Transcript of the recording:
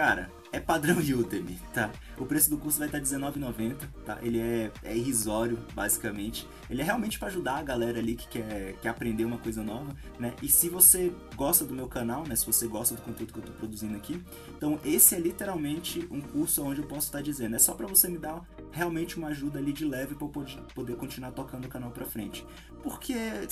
Cara, é padrão Udemy, tá? O preço do curso vai estar R$19,90, tá? Ele é irrisório, basicamente. Ele é realmente para ajudar a galera ali que quer aprender uma coisa nova, né? E se você gosta do meu canal, né? Se você gosta do conteúdo que eu tô produzindo aqui, então esse é literalmente um curso onde eu posso estar dizendo, é só para você me dar realmente uma ajuda ali de leve para eu poder continuar tocando o canal pra frente. Porque